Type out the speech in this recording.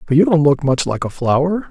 but you don't look much like a flower.